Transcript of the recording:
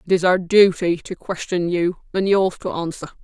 It is our duty to question you, and yours to answer.